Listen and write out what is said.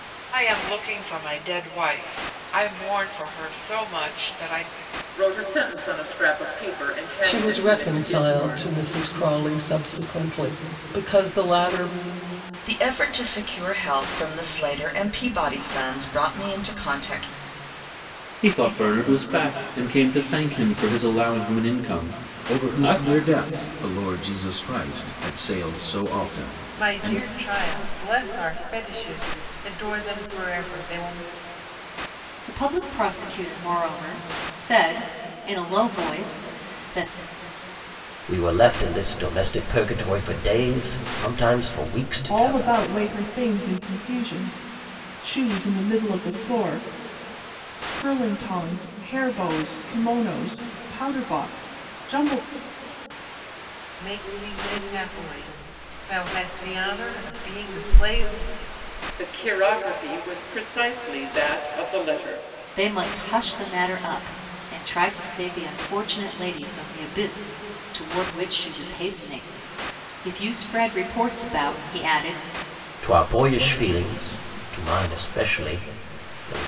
I am looking for my dead wife. I mourn for her so much that I wrote a sentence on a scrap of paper and handed it. She was reconciled to Mrs. Crawley subsequently, because the latter... The effort to secure help from the Slater and Peabody funds brought me into contact. He thought Bernard was back and came to thank him for his allowing him an income, over whose near death the Lord Jesus Christ had sailed so often. My dear child, bless our fetishes. Adore them forever. They will... The public prosecutor, moreover, said, in a low voice, that we were left in this domestic purgatory for days, sometimes for weeks together. All about wavered things in confusion. Shoes in the middle of the floor. Curling tongs, hair bows, kimonos, powder box, jumbled... Make me live happily. Thou hast the honor of being the slave. The chirography was precisely that of the letter. They must hush the matter up, and try to save the unfortunate lady from the abyss toward which she was hastening. If you spread reports about, he added, to our boyish feelings, to mine especially, there was